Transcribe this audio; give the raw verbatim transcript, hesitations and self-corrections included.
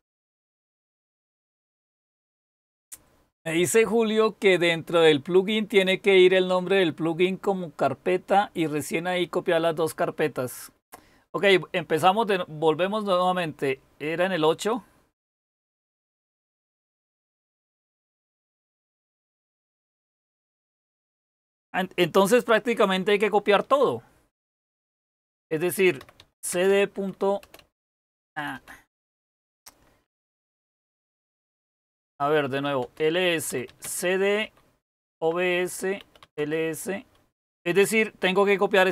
Me dice Julio que dentro del plugin tiene que ir el nombre del plugin como carpeta y recién ahí copiar las dos carpetas. Ok, empezamos, de, volvemos nuevamente. Era en el ocho. Entonces prácticamente hay que copiar todo. Es decir, cd. Ah. A ver, de nuevo, ls, cd, obs, ls. Es decir, tengo que copiar